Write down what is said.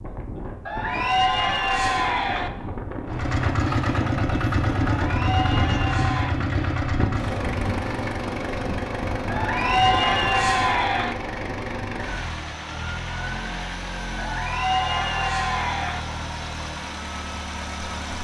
(no speech)